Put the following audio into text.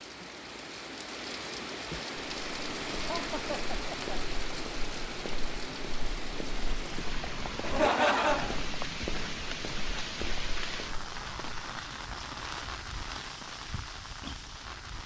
(no speech)